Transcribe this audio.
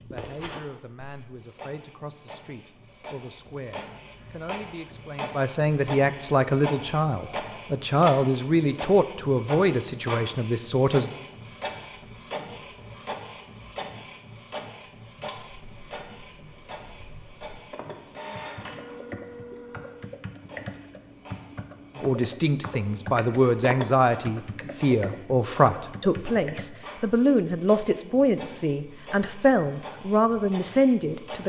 The behavior of the man who is afraid to cross the street or the square can only be explained by saying that he acts like a little child. A child is really taught to avoid a situation of this sort as or distinct things by the words anxiety, fear, or fright. Took place, the balloon had lost its buoyancy and fell rather than descended to the